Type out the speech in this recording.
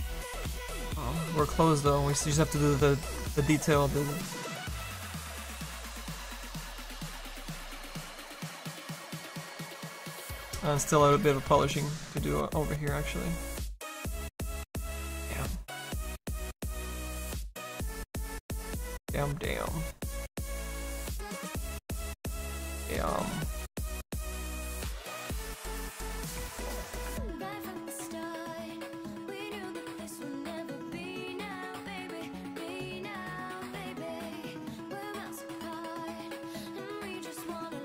We're closed though. We just have to do the detail business. Still a bit of polishing to do over here, actually. Damn.